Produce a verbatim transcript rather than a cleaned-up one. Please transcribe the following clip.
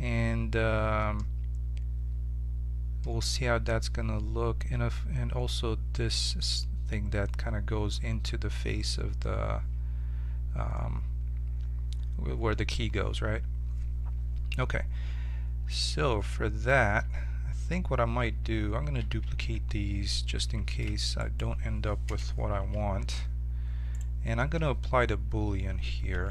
and um, we'll see how that's gonna look. And if, and also this thing that kind of goes into the face of the um, where the key goes, right? Okay, so for that, I think what I might do, I'm gonna duplicate these just in case I don't end up with what I want, and I'm gonna apply the boolean here.